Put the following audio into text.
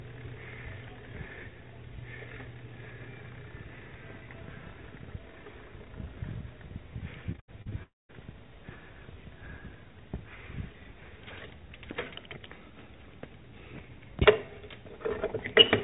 (no speech)